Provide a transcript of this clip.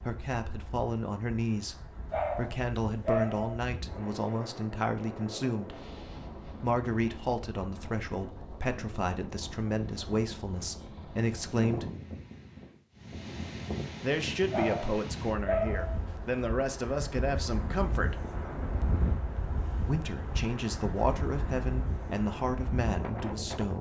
Her cap had fallen on her knees. Her candle had burned all night and was almost entirely consumed. Marguerite halted on the threshold, petrified at this tremendous wastefulness, and exclaimed, "There should be a poet's corner here. Then the rest of us could have some comfort." Winter changes the water of heaven and the heart of man into a stone.